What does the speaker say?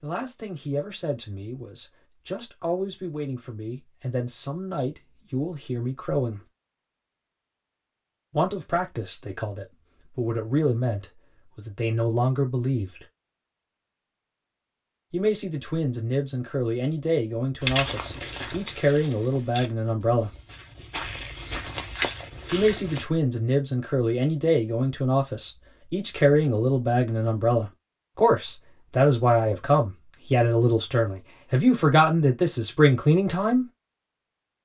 The last thing he ever said to me was, "Just always be waiting for me, and then some night you will hear me crowing." Want of practice, they called it, but what it really meant was that they no longer believed. You may see the twins and Nibs and Curly any day going to an office, each carrying a little bag and an umbrella. You may see the twins and Nibs and Curly any day going to an office, each carrying a little bag and an umbrella. Of course, that is why I have come, he added a little sternly. Have you forgotten that this is spring cleaning time?